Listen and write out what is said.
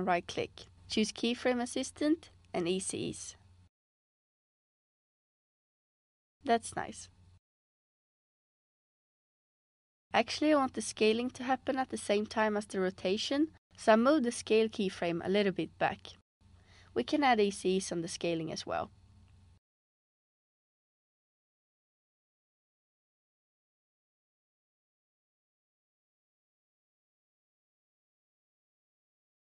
right-click. Choose Keyframe Assistant and Easy Ease. That's nice. Actually, I want the scaling to happen at the same time as the rotation, so I moved the scale keyframe a little bit back. We can add Easy Ease on the scaling as well.